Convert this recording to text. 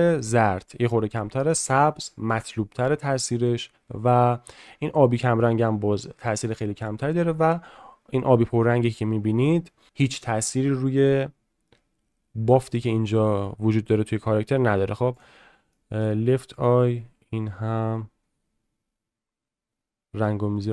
زرد یه خورده کمتره، سبز مطلوب‌تر تاثیرش و این آبی کمرنگ هم باز تاثیر خیلی کمتری داره و این آبی پررنگی که می‌بینید هیچ تأثیری روی بافتی که اینجا وجود داره توی کاراکتر نداره. خب لفت آی این هم رنگ‌آمیزی